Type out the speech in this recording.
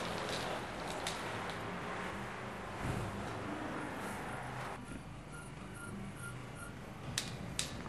(no speech)